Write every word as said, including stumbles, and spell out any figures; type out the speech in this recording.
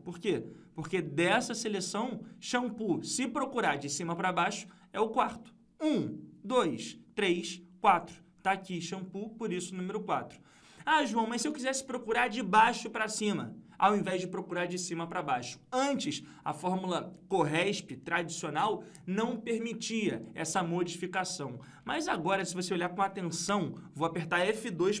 Por quê? Porque dessa seleção, shampoo, se procurar de cima para baixo, é o quarto. Um, dois, três, quatro. Tá aqui shampoo, por isso número quatro. Ah, João, mas se eu quisesse procurar de baixo para cima, ao invés de procurar de cima para baixo? Antes, a fórmula CORRESP tradicional não permitia essa modificação. Mas agora, se você olhar com atenção, vou apertar F dois